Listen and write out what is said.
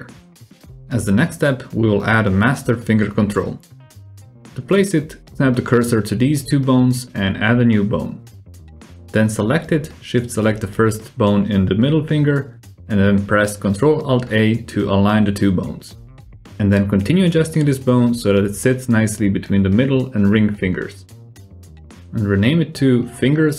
As the next step, we will add a master finger control. To place it, snap the cursor to these two bones and add a new bone. Then select it, shift select the first bone in the middle finger, and then press Ctrl-Alt-A to align the two bones. And then continue adjusting this bone so that it sits nicely between the middle and ring fingers. And rename it to Fingers